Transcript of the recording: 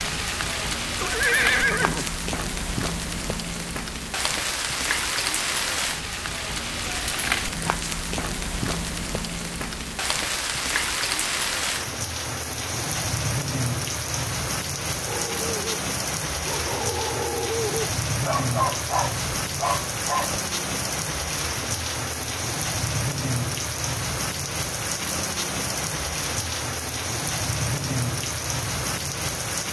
(no speech)